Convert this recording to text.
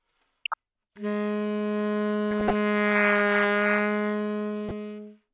(no speech)